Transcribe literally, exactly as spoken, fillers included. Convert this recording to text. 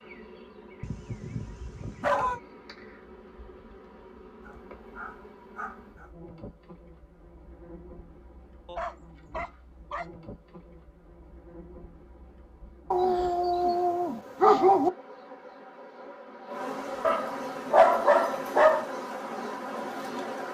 (no speech)